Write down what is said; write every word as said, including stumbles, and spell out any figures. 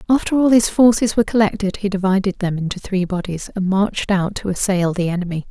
After all his forces were collected, he divided them into three bodies and marched out to assail the enemy.